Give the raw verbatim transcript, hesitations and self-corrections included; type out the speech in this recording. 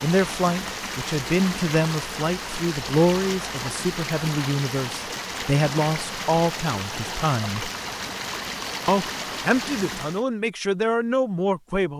In their flight, which had been to them a flight through the glories of the super-heavenly universe, they had lost all count of time. I'll empty the tunnel and make sure there are no more Quabo